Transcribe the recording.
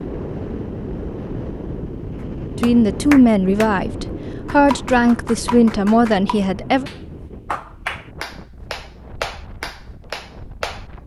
Between the two men revived. Herd drank this winter more than he had ever